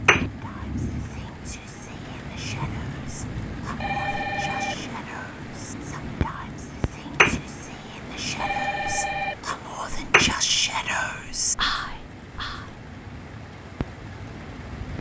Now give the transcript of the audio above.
Sometimes the things you see in the shadows are more than just shadows. Sometimes the things you see in the shadows are more than just shadows.